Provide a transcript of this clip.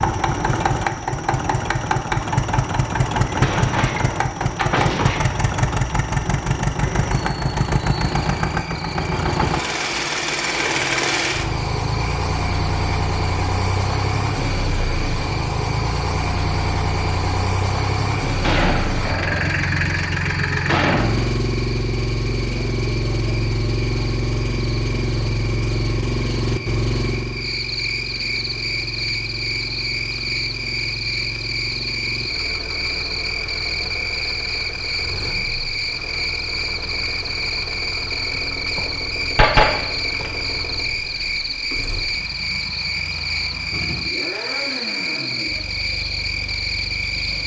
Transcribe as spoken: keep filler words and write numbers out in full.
(no speech)